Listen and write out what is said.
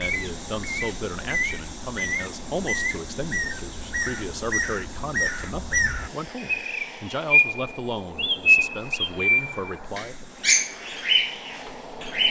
that he has done so good an action in coming as almost to extinguish his previous arbitrary conduct to nothing, went home, and Giles was left alone to the suspense of waiting for a reply.